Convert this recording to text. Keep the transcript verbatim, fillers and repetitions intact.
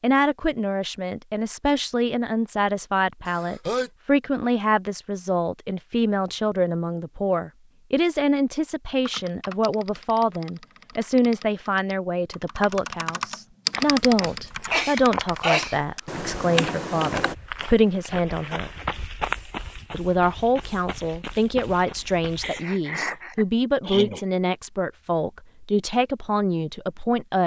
Inadequate nourishment, and especially an unsatisfied palate, frequently have this result in female children among the poor. It is an anticipation of what will befall them as soon as they find their way to the public house. "Now don't, now don't talk like that," exclaimed her father, putting his hand on her. "But with our whole council think it right strange that ye, who be but brutes and inexpert folk, do take upon you to appoint us